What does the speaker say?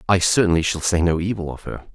I certainly shall say no evil of her.